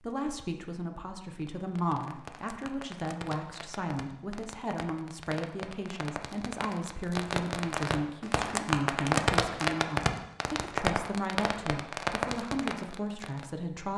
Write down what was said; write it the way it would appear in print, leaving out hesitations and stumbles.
The last speech was an apostrophe to the mom, after which Zed waxed silent, with his head among the spray of the acacias and his eyes peering through the branches in acute scrutiny of Penny's face coming out. They could trace them right up to it, but for the hundreds of horse tracks that had trodden